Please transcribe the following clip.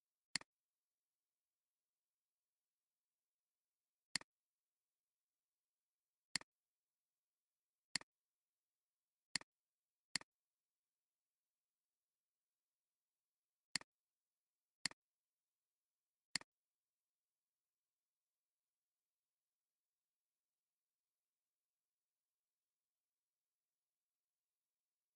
(no speech)